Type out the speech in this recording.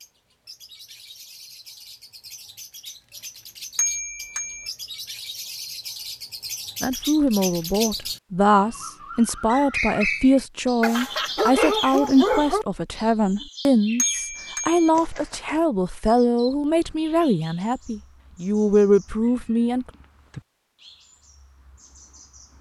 and threw him overboard. Thus, inspired by a fierce joy, I set out in quest of a tavern, since I loved a terrible fellow who made me very unhappy. You will reprove me and